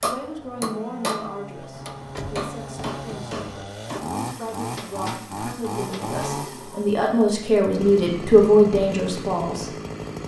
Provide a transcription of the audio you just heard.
Life was growing more and more arduous. The and the utmost care was needed to avoid dangerous falls.